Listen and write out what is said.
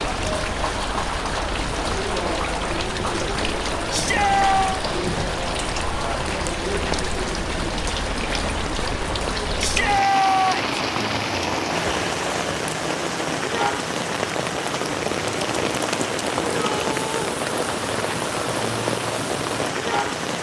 (no speech)